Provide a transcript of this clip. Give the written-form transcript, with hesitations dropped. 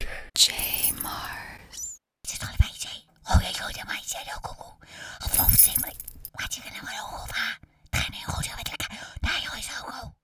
J Mars. C'est dans le paese, ho che cosa mai c'è da cucù. A forse mai, ma ci che ne volevo fare. Tranne cosa vedere, dai, oi so.